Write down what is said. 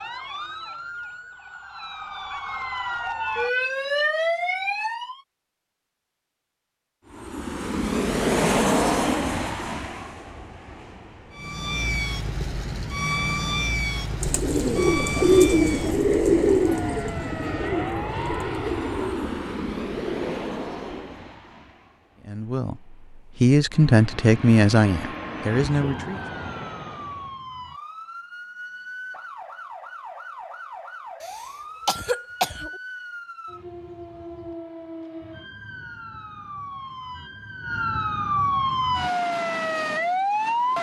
And will. He is content to take me as I am. There is no retreat.